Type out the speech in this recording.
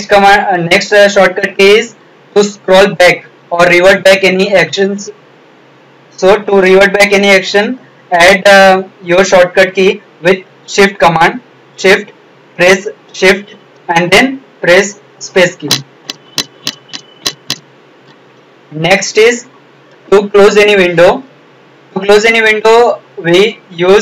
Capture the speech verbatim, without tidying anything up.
command, uh, next uh, shortcut key is to scroll back or revert back any actions. So to revert back any action, add uh, your shortcut key with shift command. Shift, press shift and then press space key. Next is to close any window. To close any window, we use